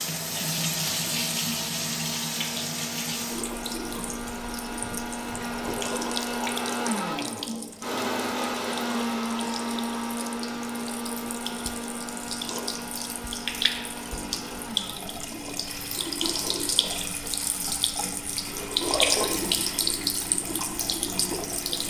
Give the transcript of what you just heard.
(no speech)